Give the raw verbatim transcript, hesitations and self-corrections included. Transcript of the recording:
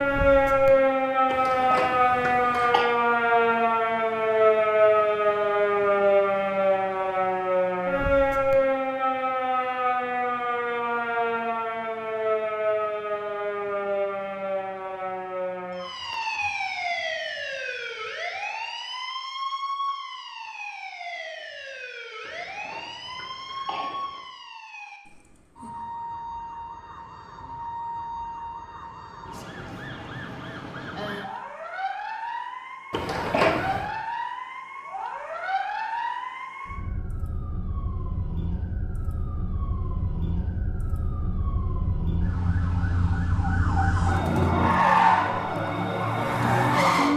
(no speech)